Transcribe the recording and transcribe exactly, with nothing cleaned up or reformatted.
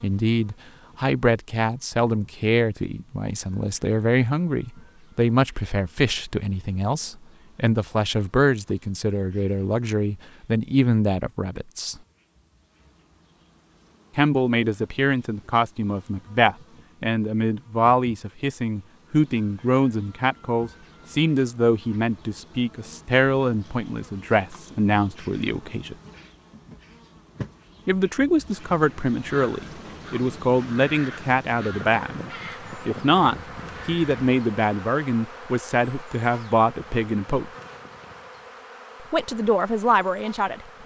Indeed, high-bred cats seldom care to eat mice unless they are very hungry. They much prefer fish to anything else, and the flesh of birds they consider a greater luxury than even that of rabbits. Kemble made his appearance in the costume of Macbeth, and amid volleys of hissing, hooting, groans, and catcalls, seemed as though he meant to speak a sterile and pointless address announced for the occasion. If the trick was discovered prematurely, it was called letting the cat out of the bag. If not, he that made the bad bargain was said to have bought a pig in a poke. Went to the door of his library and shouted,